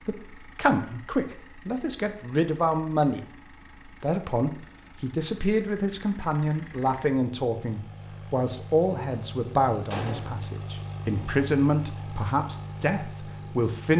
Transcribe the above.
But come, quick, let us get rid of our money." Thereupon he disappeared with his companion, laughing and talking, whilst all heads were bowed on his passage. Imprisonment, perhaps death, will finish